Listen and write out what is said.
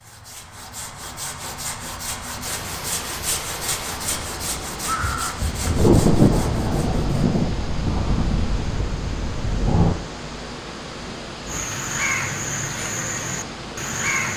(no speech)